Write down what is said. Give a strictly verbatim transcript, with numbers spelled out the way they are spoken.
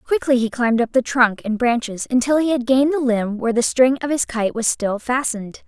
Quickly he climbed up the trunk and branches until he had gained the limb where the string of his kite was still fastened.